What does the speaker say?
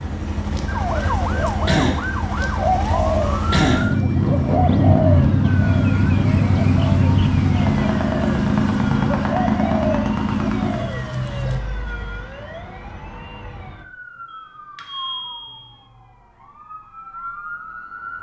(no speech)